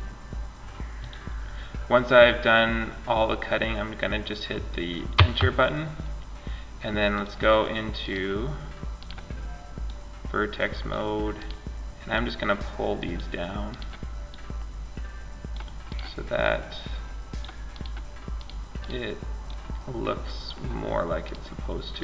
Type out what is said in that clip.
Once I've done all the cutting, I'm going to just hit the enter button, and then let's go into vertex mode, and I'm just going to pull these down so that it looks more like it's supposed to.